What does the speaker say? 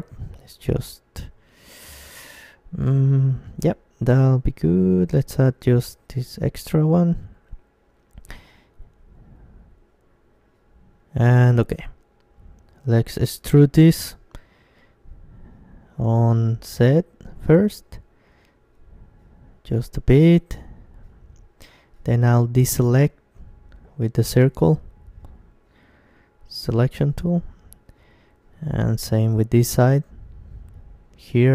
let's just yep, that'll be good. Let's add just this extra one. And okay, let's extrude this on set first, just a bit. Then I'll deselect with the circle selection tool, and same with this side here.